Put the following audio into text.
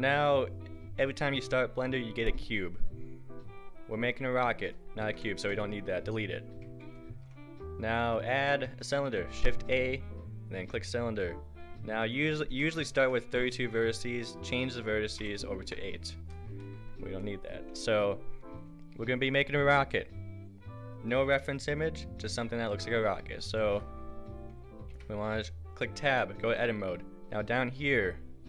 Now, every time you start Blender, you get a cube. We're making a rocket, not a cube, so we don't need that. Delete it. Now add a cylinder. Shift A, then click cylinder. Now usually start with 32 vertices. Change the vertices over to 8. We don't need that. So we're gonna be making a rocket. No reference image, just something that looks like a rocket. So we want to click Tab, go to edit mode. Now down here,